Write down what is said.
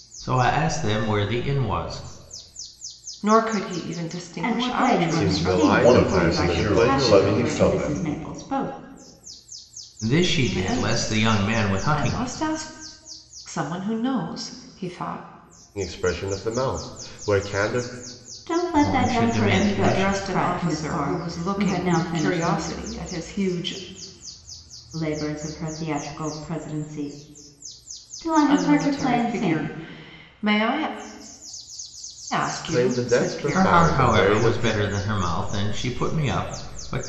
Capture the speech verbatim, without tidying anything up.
So I asked them where the inn was. Nor could he even distinguish either from one of those in the place loving you felt Missus Maple spoke. This she did lest the young man went hunting. I must ask someone who knows, he thought. The expression of the mouth, where candor. Don't let that go for any good. Addressed an officer who was looking with curiosity at his huge labors of her theatrical presidency. Till I have heard her play and sing. May I ask you? Her heart, however, was better than her mouth, and she put me up, but